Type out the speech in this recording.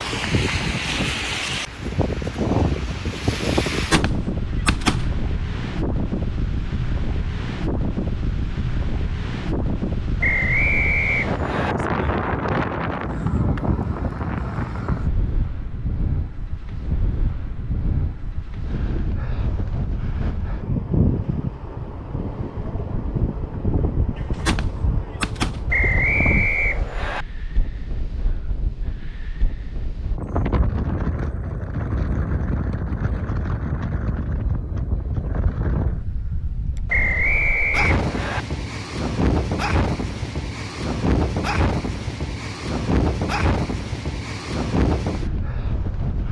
(no speech)